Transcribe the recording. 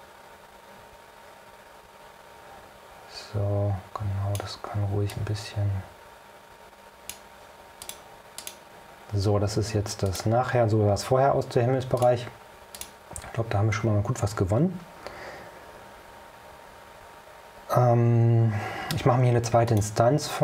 So, genau, das kann ruhig ein bisschen. So, das ist jetzt das Nachher, so das Vorher aus dem Himmelsbereich. Ich glaube, da haben wir schon mal gut was gewonnen. Ich mache mir hier eine zweite Instanz